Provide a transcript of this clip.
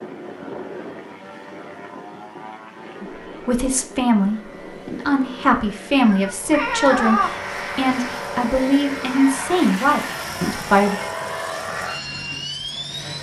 With his family, an unhappy family of sick children, and, I believe, an insane wife.